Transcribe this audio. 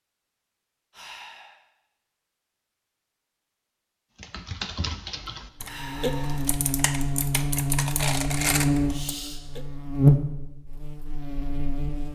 (no speech)